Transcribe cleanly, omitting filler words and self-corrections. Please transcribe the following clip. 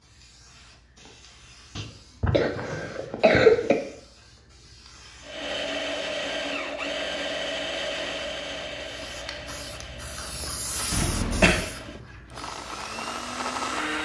(no speech)